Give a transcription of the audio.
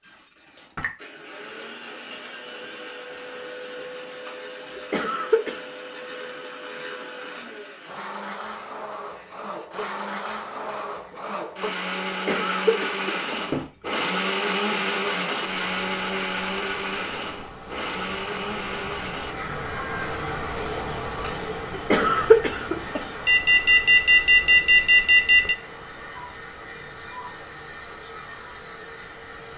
(no speech)